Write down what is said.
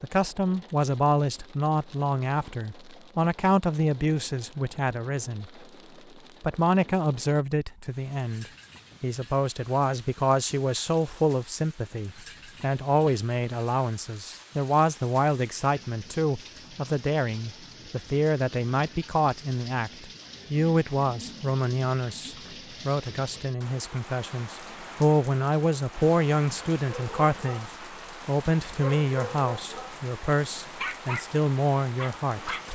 The custom was abolished not long after, on account of the abuses which had arisen. But Monica observed it to the end. He supposed it was because she was so full of sympathy, and always made allowances. There was the wild excitement, too, of the daring, the fear that they might be caught in the act. "You it was, Romanianus," wrote Augustine in his Confessions, "who, when I was a poor young student in Carthage, opened to me your house, your purse, and still more your heart.